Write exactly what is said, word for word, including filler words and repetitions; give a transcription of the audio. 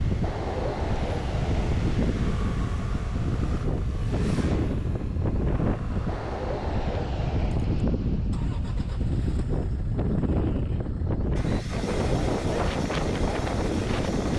(no speech)